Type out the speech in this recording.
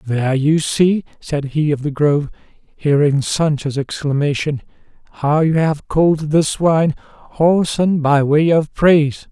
"There you see," said he of the Grove, hearing Sancho's exclamation, "how you have called this wine wholesome by way of praise."